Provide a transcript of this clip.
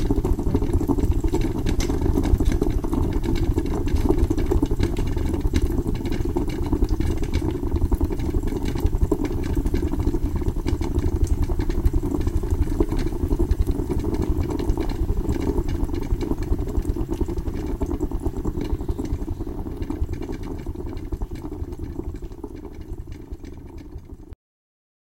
(no speech)